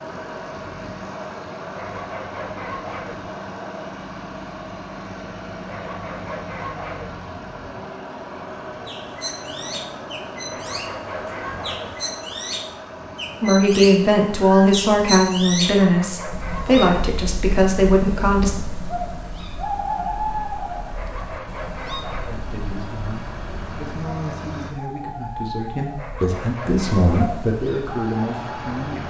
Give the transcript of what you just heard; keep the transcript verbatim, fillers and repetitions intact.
Murray gave vent to all his sarcasm and bitterness. They liked it just because they wouldn't condescend. As long as he was there, we could not desert him. It was at this moment that there occurred a most